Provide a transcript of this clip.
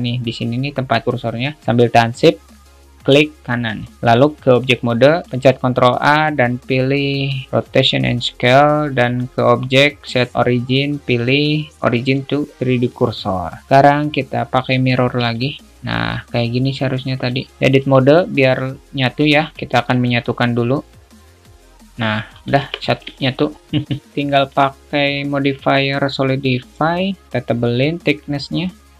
nih di sini nih tempat kursornya, sambil tahan shift, klik kanan. Lalu ke objek mode, pencet Ctrl A dan pilih rotation and scale, dan ke objek set origin, pilih origin to 3D cursor. Sekarang kita pakai mirror lagi. Nah, kayak gini seharusnya tadi. Edit mode biar nyatu ya. Kita akan menyatukan dulu. Nah, udah nyatu. Tinggal pakai modifier solidify, kita tebelin thickness-nya.